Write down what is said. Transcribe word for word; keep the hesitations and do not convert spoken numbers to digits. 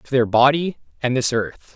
for their body and this earth.